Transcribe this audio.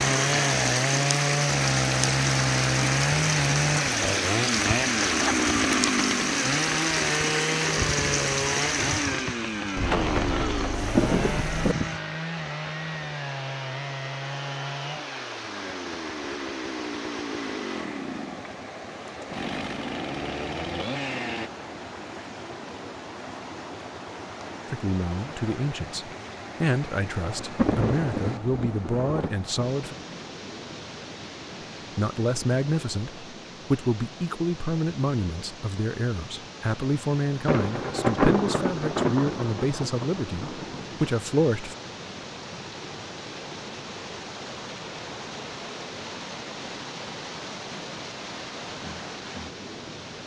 Known to the ancients, and I trust America will be the broad and solid, not less magnificent, which will be equally permanent monuments of their errors. Happily for mankind, stupendous fabrics reared on the basis of liberty, which have flourished